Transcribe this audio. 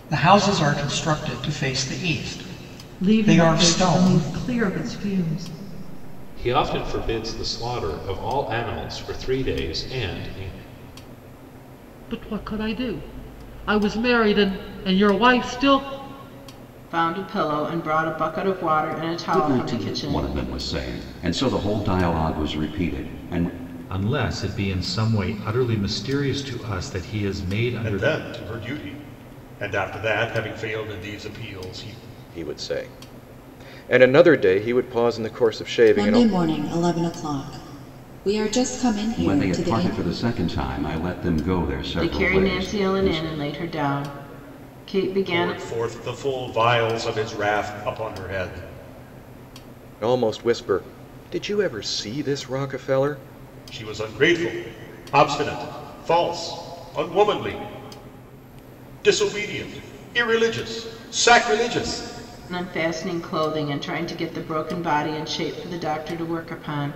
The houses are constructed to face the east. They are of stone, clear of its fumes. He often forbids the slaughter of all animals for 3 days, and... But what could I do? I was married, and your wife still... Found a pillow and brought a bucket of water and a towel from the kitchen. One of them was saying, and so the whole dialogue was repeated, and... Unless it be in some way utterly mysterious to us that he is made under... And then to her duty. And after that, having failed in these appeals, he would say. And another day he would pause in the course of shaving. Monday morning, 11 o'clock. We are just come in here. When they had parted for the second time, I let them go their several ways. They carried Nancy Ellen in and laid her down. Kate began... poured forth the full vials of his wrath upon her head. Almost whisper, "Did you ever see this Rockefeller?" She was ungrateful, obstinate, false, unwomanly, disobedient, irreligious, sacrilegious. Unfastening clothing and trying to get the broken body in shape for the doctor to work upon.